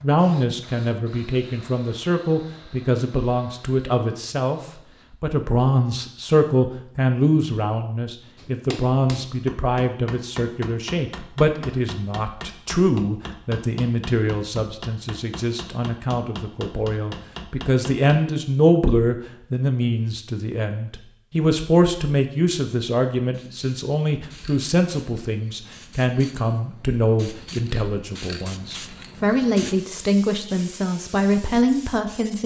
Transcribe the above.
Roundness can never be taken from the circle because it belongs to it of itself, but a bronze circle can lose roundness if the bronze be deprived of its circular shape. But it is not true that the immaterial substances exist on account of the corporeal, because the end is nobler than the means to the end. He was forced to make use of this argument, since only through sensible things can we come to know intelligible ones. Very lately distinguished themselves by repelling Perkins'